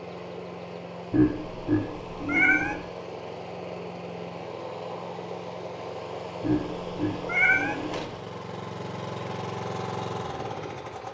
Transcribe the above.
(no speech)